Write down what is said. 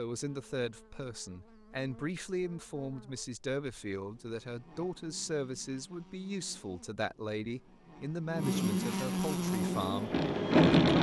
was in the third person and briefly informed Mrs. Durbeyfield that her daughter's services would be useful to that lady in the management of her poultry farm.